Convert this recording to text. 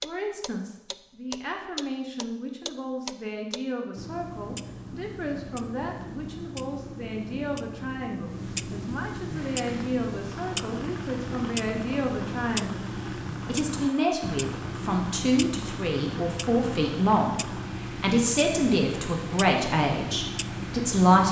For instance, the affirmation which involves the idea of a circle differs from that which involves the idea of a triangle, as much as the idea of a circle differs from the idea of a triangle. It is to be met with from 2 to 3 or 4 feet long, and is said to live to a great age. Its light